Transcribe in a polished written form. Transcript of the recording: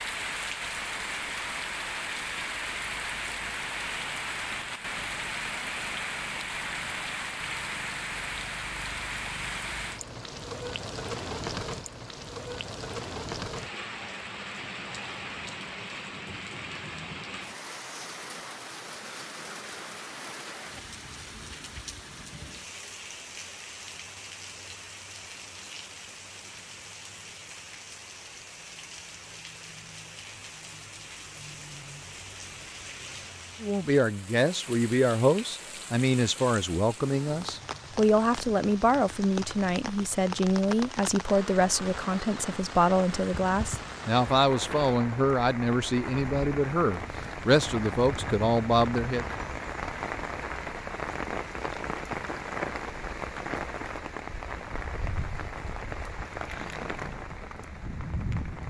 You won't be our guest? Will you be our host? I mean, as far as welcoming us? Well, you'll have to let me borrow from you tonight, he said genially as he poured the rest of the contents of his bottle into the glass. Now, if I was following her, I'd never see anybody but her. Rest of the folks could all bob their head.